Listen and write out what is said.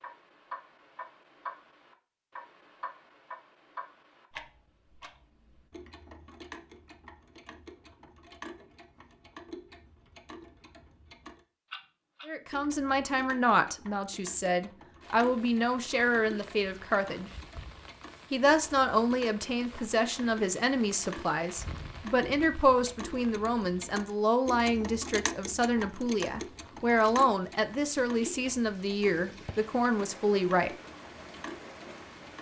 Whether it comes in my time or not, Malchus said, I will be no sharer in the fate of Carthage. He thus not only obtained possession of his enemy's supplies, but interposed between the Romans and the low-lying districts of southern Apulia, where alone, at this early season of the year, the corn was fully ripe.